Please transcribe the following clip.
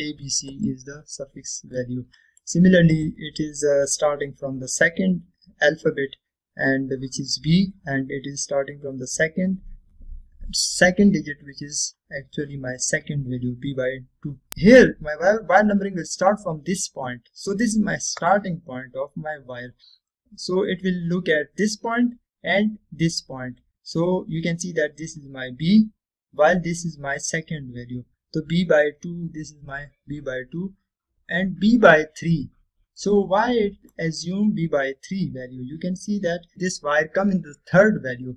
ABC is the suffix value. Similarly, it is starting from the second alphabet, and which is B, and it is starting from the second digit, which is actually my second value, B/2. Here my while numbering will start from this point. So this is my starting point of my while. So it will look at this point and this point. So you can see that this is my B, while this is my second value. So B/2, this is my B/2, and B/3. So why it assume B/3 value? You can see that this wire come in the third value.